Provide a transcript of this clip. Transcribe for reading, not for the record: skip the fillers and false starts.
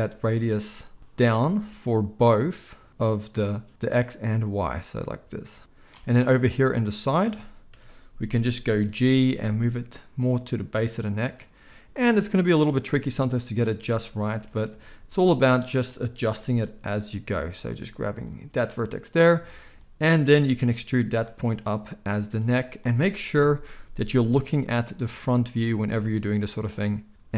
that radius down for both of the X and Y, so like this. And then over here in the side, we can just go G and move it more to the base of the neck. And it's going to be a little bit tricky sometimes to get it just right, but it's all about just adjusting it as you go. So just grabbing that vertex there, and then you can extrude that point up as the neck, and make sure that you're looking at the front view whenever you're doing this sort of thing.